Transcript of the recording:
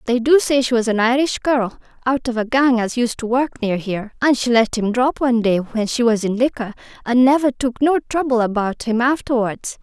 They do say she was an Irish girl, out of a gang as used to work near here, and she let him drop one day when she was in liquor, and never took no trouble about him afterwards.